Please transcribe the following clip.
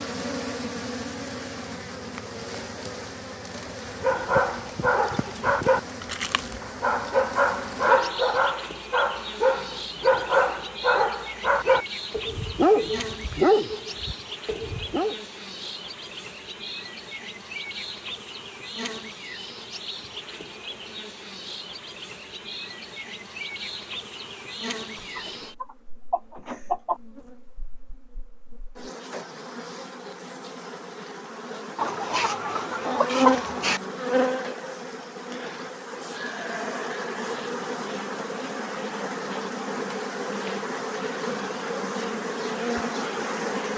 (no speech)